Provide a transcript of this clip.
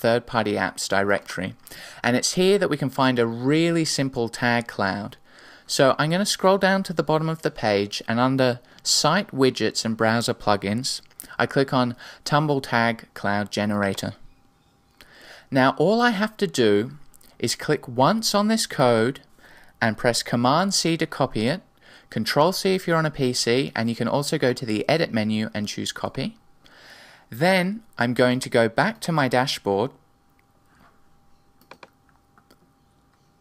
third-party apps directory. And it's here that we can find a really simple tag cloud. So I'm going to scroll down to the bottom of the page, and under Site Widgets and Browser Plugins, I click on Tumble Tag Cloud Generator. Now all I have to do is click once on this code and press Command-C to copy it, Control-C if you're on a PC, and you can also go to the Edit menu and choose Copy. Then I'm going to go back to my dashboard